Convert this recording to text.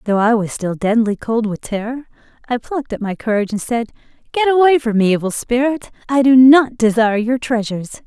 Though I was still deadly cold with terror, I plucked at my courage and said, "Get away from me, evil spirit! I do not desire your treasures."